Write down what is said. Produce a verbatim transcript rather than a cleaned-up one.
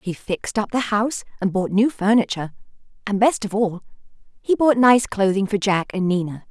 He fixed up the house and bought new furniture. And best of all, he bought nice clothing for Jack and Nina